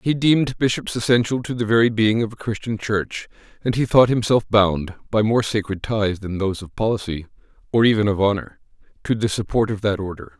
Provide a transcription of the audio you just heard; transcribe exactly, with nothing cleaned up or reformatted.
He deemed bishops essential to the very being of a Christian church, and he thought himself bound, by more sacred ties than those of policy, or even of honor, to the support of that order.